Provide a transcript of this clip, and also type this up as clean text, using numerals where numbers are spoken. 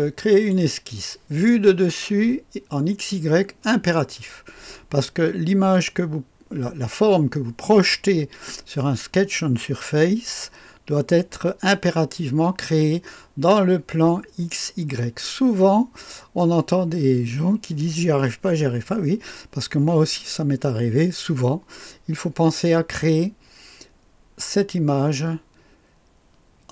Créer une esquisse. Vue de dessus en XY impératif. Parce que l'image que vous, la forme que vous projetez sur un sketch on surface doit être impérativement créée dans le plan XY. Souvent, on entend des gens qui disent « j'y arrive pas », oui, parce que moi aussi ça m'est arrivé souvent. Il faut penser à créer cette image